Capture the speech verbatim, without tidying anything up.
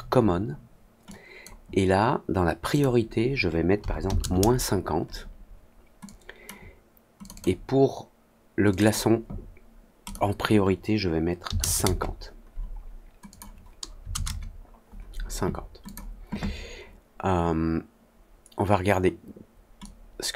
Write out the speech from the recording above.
common. Et là, dans la priorité, je vais mettre par exemple moins cinquante. Et pour le glaçon, en priorité, je vais mettre cinquante. cinquante. Euh, on va regarder